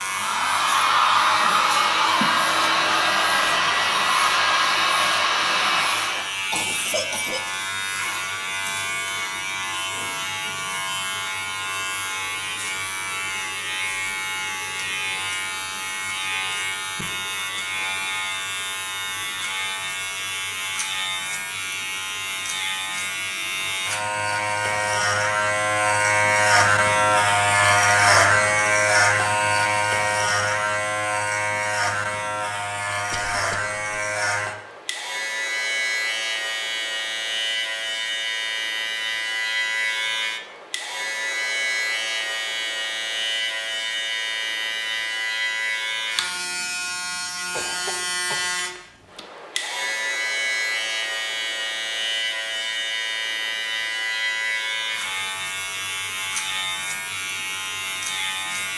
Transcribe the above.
(no speech)